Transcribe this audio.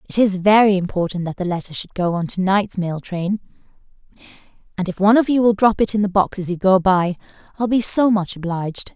It is very important that the letter should go on tonight's mail train. And if one of you will drop it in the box as you go by, I'll be so much obliged.